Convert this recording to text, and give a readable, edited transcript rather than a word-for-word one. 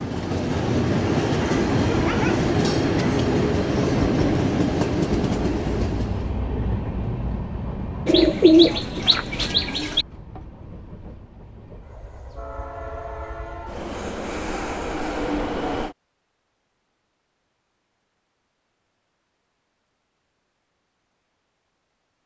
(no speech)